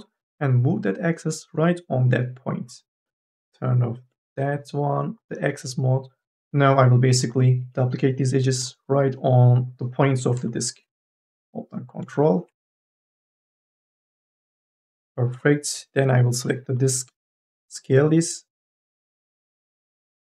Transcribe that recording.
and move that axis right on that point. Turn off that one, the axis mode. Now I will basically duplicate these edges right on the points of the disk. Hold down Control. Perfect. Then I will select the disk, scale this,